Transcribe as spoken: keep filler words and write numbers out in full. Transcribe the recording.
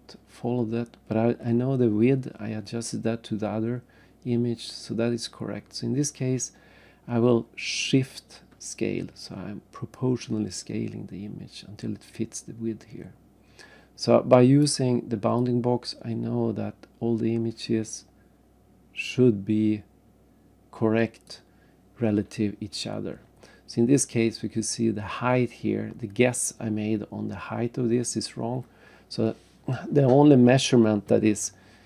follow that, but I, I know the width, I adjusted that to the other image, so that is correct. So in this case I will shift scale, so I'm proportionally scaling the image until it fits the width here. So by using the bounding box, I know that all the images should be correct relative each other. So in this case we could see the height here, the guess I made on the height of this is wrong. So the only measurement that is